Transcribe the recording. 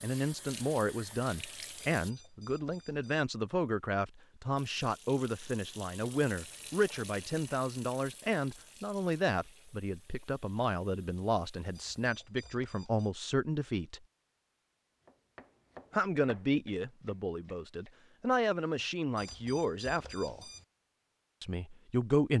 In an instant more it was done, and, a good length in advance of the Foger craft, Tom shot over the finish line, a winner, richer by $10,000, and, not only that, but he had picked up a mile that had been lost and had snatched victory from almost certain defeat. "I'm gonna beat you," the bully boasted, "and I haven't a machine like yours after all." "Me, you'll go in